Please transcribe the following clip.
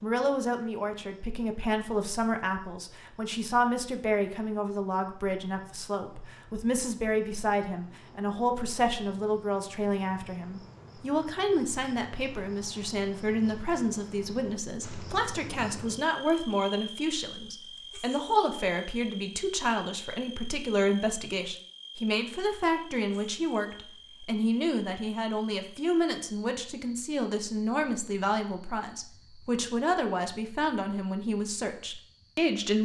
Marilla was out in the orchard picking a panful of summer apples when she saw Mr. Barry coming over the log bridge and up the slope, with Mrs. Barry beside him and a whole procession of little girls trailing after him. "You will kindly sign that paper, Mr. Sandford, in the presence of these witnesses." Plaster cast was not worth more than a few shillings, and the whole affair appeared to be too childish for any particular investigation. He made for the factory in which he worked, and he knew that he had only a few minutes in which to conceal this enormously valuable prize, which would otherwise be found on him when he was searched. Engaged in